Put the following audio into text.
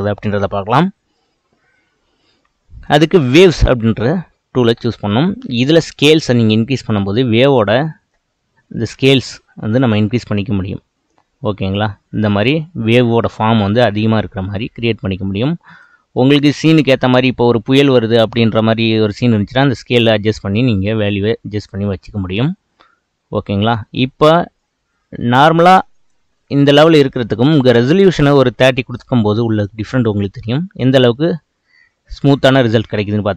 அப்படின்றத பார்க்கலாம். அதுக்கு வேவ்ஸ் அப்படின்ற டூலை சூஸ் பண்ணோம். இதில் ஸ்கேல்ஸை நீங்கள் இன்க்ரீஸ் பண்ணும்போது வேவோட இந்த ஸ்கேல்ஸ் வந்து நம்ம இன்க்ரீஸ் பண்ணிக்க முடியும். ஓகேங்களா, இந்த மாதிரி வேவோட ஃபார்ம் வந்து அதிகமாக இருக்கிற மாதிரி க்ரியேட் பண்ணிக்க முடியும். உங்களுக்கு சீனுக்கு ஏற்ற மாதிரி இப்போ ஒரு புயல் வருது அப்படின்ற மாதிரி ஒரு சீன் இருந்துச்சுன்னா அந்த ஸ்கேலில் அட்ஜஸ்ட் பண்ணி நீங்கள் வேல்யூவை அட்ஜஸ்ட் பண்ணி வச்சுக்க முடியும். ஓகேங்களா, இப்போ நார்மலாக இந்த லெவல் இருக்கிறதுக்கும் உங்கள் ரெசல்யூஷனை ஒரு 30 கொடுக்கும்போது உள்ள டிஃப்ரெண்ட் உங்களுக்கு தெரியும். எந்த அளவுக்கு ஸ்மூத்தான ரிசல்ட் கிடைக்குதுன்னு